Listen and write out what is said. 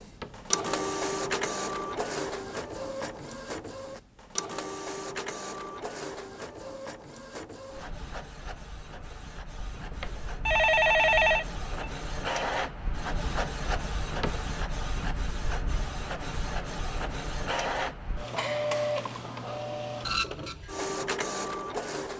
(no speech)